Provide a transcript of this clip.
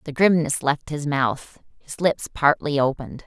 The grimness left his mouth. His lips partly opened.